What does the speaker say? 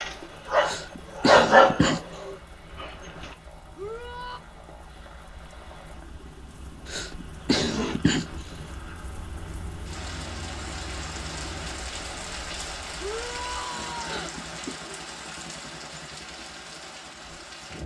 (no speech)